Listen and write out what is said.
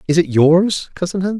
Is it yours, Cousin Hans?